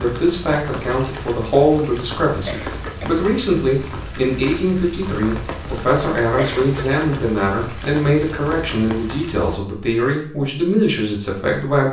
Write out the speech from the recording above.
But this fact accounted for the whole of the discrepancy. But recently, in 1853, Professor Adams re-examined the matter and made a correction in the details of the theory which diminishes its effect by